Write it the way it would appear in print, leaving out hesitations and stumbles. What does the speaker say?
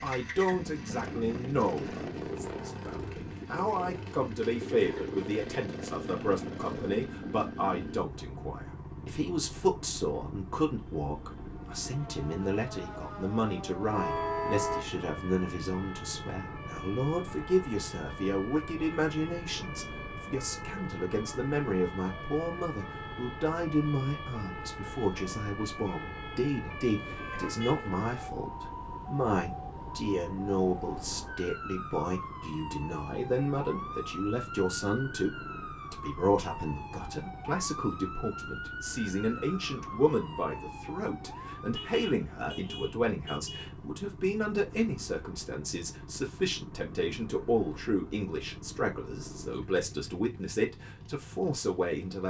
I don't exactly know, said Mr. Brownlee, how I come to be favoured with the attendance of the present company, but I don't inquire. If he was footsore and couldn't walk, I sent him in the letter he got the money to ride, lest he should have none of his own to spare. Now, Lord forgive you, sir, for your wicked imaginations, for your scandal against the memory of my poor mother, who died in my arms before Josiah was born. Indeed, it is not my fault. My dear, noble, stately boy, do you deny, then, madam, that you left your son to be brought up in the gutter? Classical deportment, seizing an ancient woman by the throat and hailing her into a dwelling-house, would have been, under any circumstances, sufficient temptation to all true English stragglers, so blessed as to witness it, to force a way into that